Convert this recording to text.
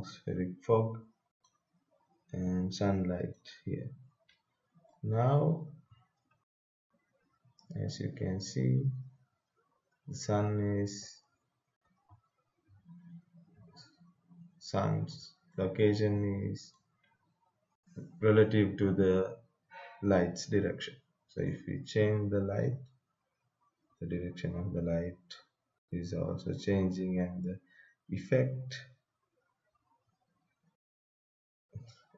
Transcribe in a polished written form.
atmospheric fog and sunlight here. Now, as you can see, the sun's location is relative to the light's direction. So if we change the light, the direction of the light is also changing, and the effect